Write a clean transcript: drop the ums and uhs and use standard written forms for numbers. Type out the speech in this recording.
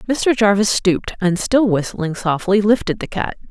Mr. Jarvis stooped, and still whistling softly, lifted the cat.